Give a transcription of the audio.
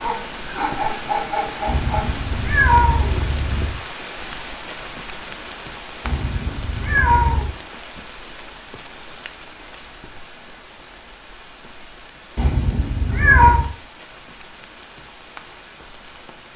(no speech)